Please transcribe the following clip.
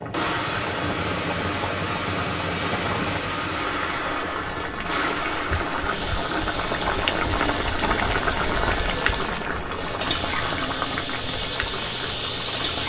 (no speech)